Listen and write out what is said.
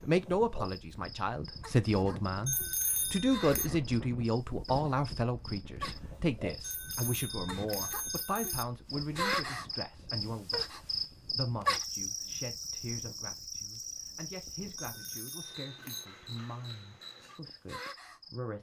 "Make no apologies, my child," said the old man. "To do good is a duty we owe to all our fellow creatures. Take this. I wish it were more, but £5 will relieve your distress and your wealth." The modest youth shed tears of gratitude, and yet his gratitude was scarce equal to mine. Postscript. Rarissimo.